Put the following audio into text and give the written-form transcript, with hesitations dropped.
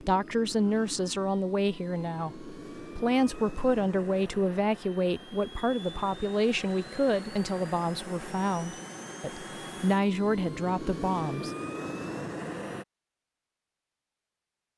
Doctors and nurses are on the way here now. Plans were put underway to evacuate what part of the population we could until the bombs were found. But Nijord had dropped the bombs.